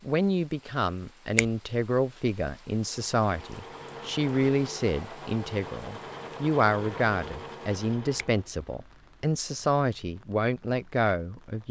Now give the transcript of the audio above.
When you become an integral figure in society, she really said integral, you are regarded as indispensable, and society won't let go of